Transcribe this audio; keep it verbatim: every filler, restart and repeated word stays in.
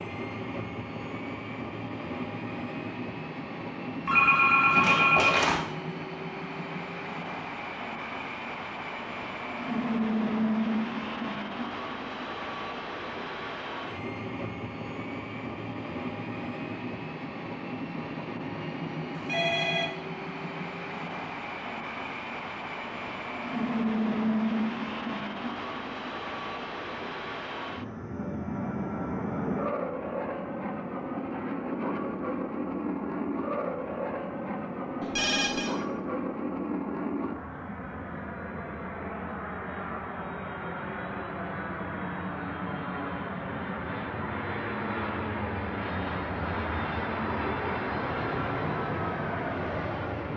(no speech)